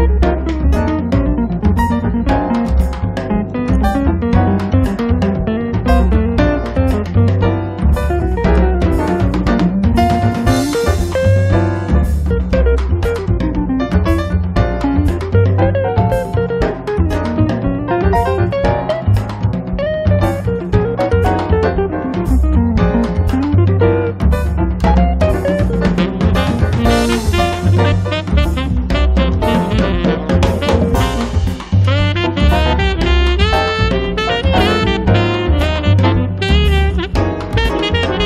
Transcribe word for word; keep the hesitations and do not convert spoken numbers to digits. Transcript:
(no speech)